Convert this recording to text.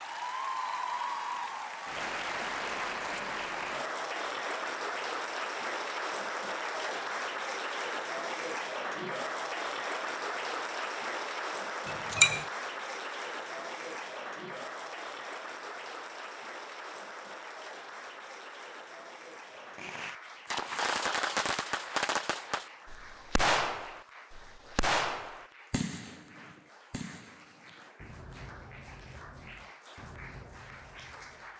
(no speech)